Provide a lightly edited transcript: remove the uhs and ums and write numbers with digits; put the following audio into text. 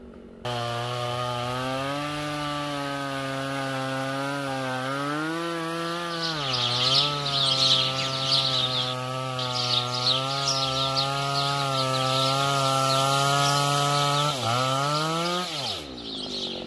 (no speech)